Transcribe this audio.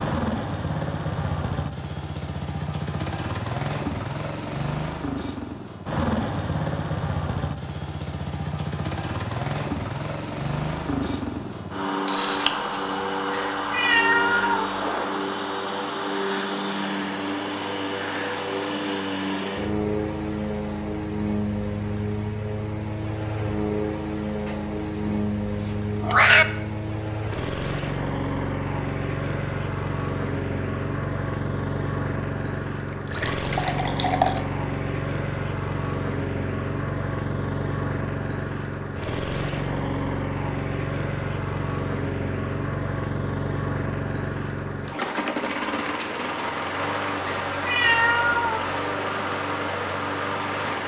(no speech)